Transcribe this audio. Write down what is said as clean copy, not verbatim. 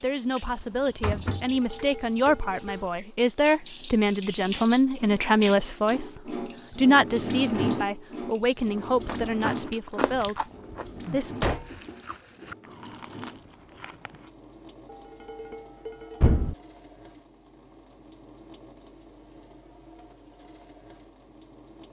There is no possibility of any mistake on your part, my boy, is there? Demanded the gentleman in a tremulous voice. Do not deceive me by awakening hopes that are not to be fulfilled. This...